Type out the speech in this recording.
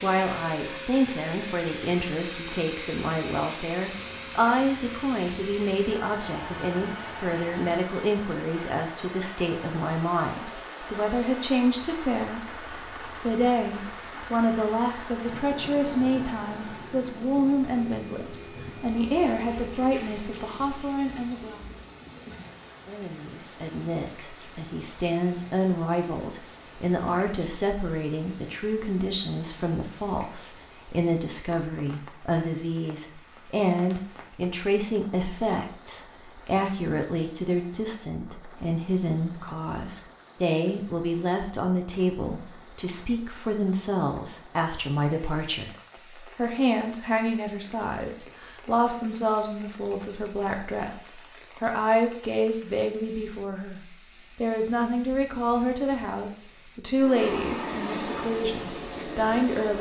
While I thank him for the interest he takes in my welfare, I decline to be made the object of any further medical inquiries as to the state of my mind. The weather had changed to fair. The day, one of the last of the treacherous Maytime, was warm and windless, and the air had the brightness of the hawthorn and the brown. Enemies admit that he stands unrivaled in the art of separating the true conditions from the false in the discovery of disease and in tracing effects accurately to their distant and hidden cause. They will be left on the table to speak for themselves after my departure. Her hands, hanging at her sides, lost themselves in the folds of her black dress. Her eyes gazed vaguely before her. There was nothing to recall her to the house. The two ladies, in their seclusion, dined early